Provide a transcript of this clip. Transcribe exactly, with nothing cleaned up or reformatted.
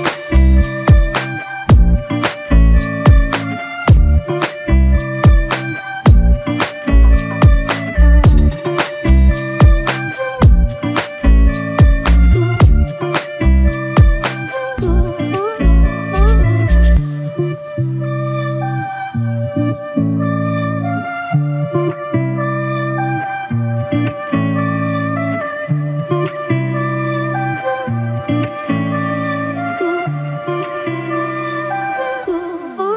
(no speech)